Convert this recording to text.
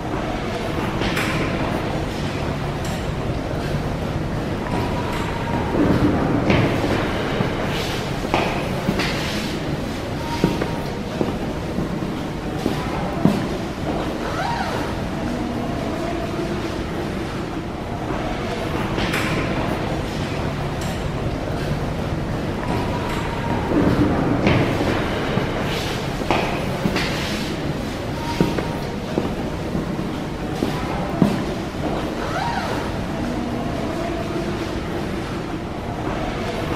(no speech)